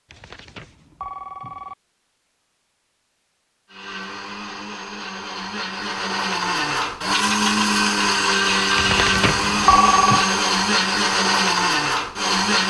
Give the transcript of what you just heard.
(no speech)